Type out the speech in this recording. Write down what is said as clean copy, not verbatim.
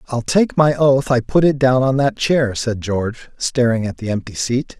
"I'll take my oath I put it down on that chair," said George, staring at the empty seat.